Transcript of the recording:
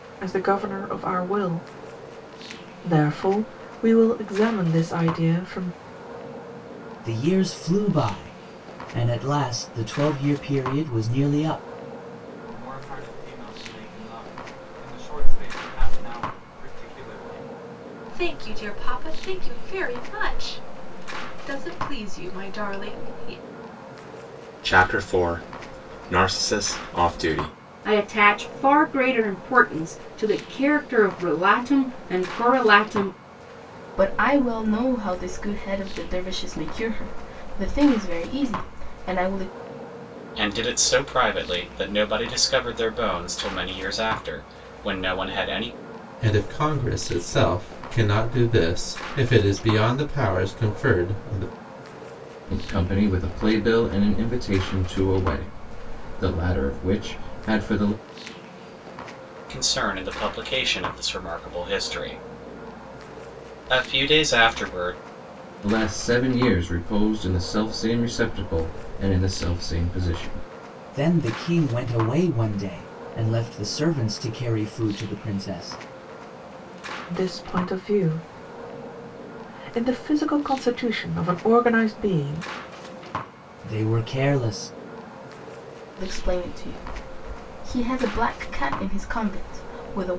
as the governor of our will. Therefore, we will examine this idea from... The years flew by, and at last the 12-year period was nearly up. More part of females making love, in the short space of half an hour, particularly. Thank you, dear Papa, thank you very much. Does it please you, my darling? Chapter 4. Narcissus Off-Duty. I attach far greater importance to the character of relatum and correlatum. But I well know how this good head of the dervishes may cure her. The thing is very easy, and I will... And did it so privately that nobody discovered their bones till many years after, when no one had any... And if Congress itself cannot do this, if it is beyond the powers conferred on the... In company with a playbill and an invitation to a wedding, the latter of which had for the... concern in the publication of this remarkable history. A few days afterward, the last 7 years reposed in the self-same receptacle and in the self-same position. Then the king went away one day, and left the servants to carry food to the princess. This point of view. In the physical constitution of an organized being, they were careless. I'll explain it to you. He has a black cat in his convent, with a